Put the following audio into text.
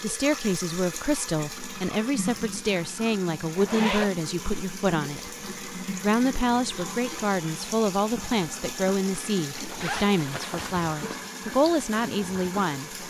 The staircases were of crystal, and every separate stair sang like a woodland bird as you put your foot on it. Round the palace were great gardens full of all the plants that grow in the sea, with diamonds for flowers. The goal is not easily won,